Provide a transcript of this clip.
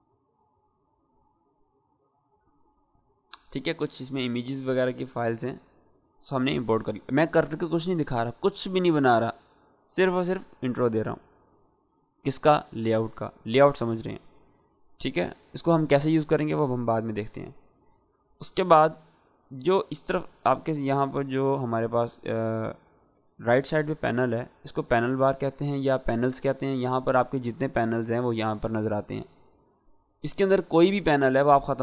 ठीक है। कुछ इसमें इमेजेस वगैरह की फाइल्स हैं, सो हमने इंपोर्ट कर लिया। मैं करके कुछ नहीं दिखा रहा, कुछ भी नहीं बना रहा, सिर्फ और सिर्फ इंट्रो दे रहा हूँ। किसका? लेआउट का। लेआउट समझ रहे हैं, ठीक है। इसको हम कैसे यूज़ करेंगे वो हम बाद में देखते हैं। उसके बाद जो इस तरफ आपके यहाँ पर जो हमारे पास राइट साइड पे पैनल है, इसको पैनल बार कहते हैं या पैनल्स कहते हैं। यहाँ पर आपके जितने पैनल्स हैं वो यहाँ पर नज़र आते हैं। इसके अंदर कोई भी पैनल है वो आप ख़त्म